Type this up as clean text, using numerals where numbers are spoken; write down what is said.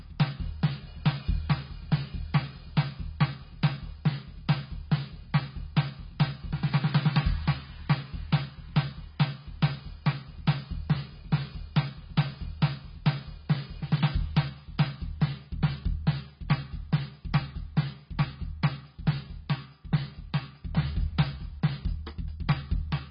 (no speech)